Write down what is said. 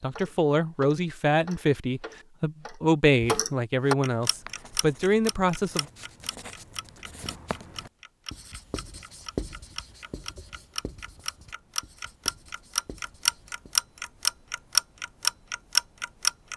Dr. Fuller, rosy, fat, and 50, obeyed like everyone else. But during the process of